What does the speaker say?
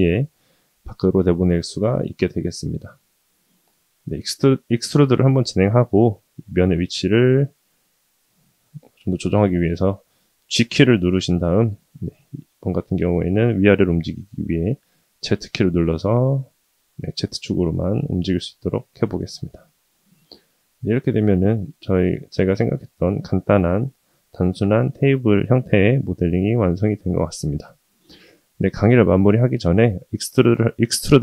밖으로 내보낼 수가 있게 되겠습니다. 네, 익스트루드를 한번 진행하고 면의 위치를 좀 더 조정하기 위해서 G키를 누르신 다음 이번 같은 경우에는 위아래로 움직이기 위해 Z키를 눌러서 Z축으로만 움직일 수 있도록 해보겠습니다. 이렇게 되면은 제가 생각했던 간단한 단순한 테이블 형태의 모델링이 완성이 된 것 같습니다. 네, 강의를 마무리하기 전에 익스트루드